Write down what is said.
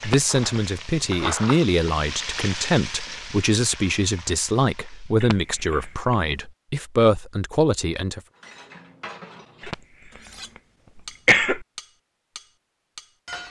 This sentiment of pity is nearly allied to contempt, which is a species of dislike, with a mixture of pride. If birth and quality enter...